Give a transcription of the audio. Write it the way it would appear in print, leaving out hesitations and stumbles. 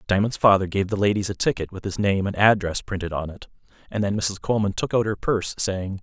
Diamond's father gave the ladies a ticket with his name and address printed on it, and then Mrs. Coleman took out her purse, saying,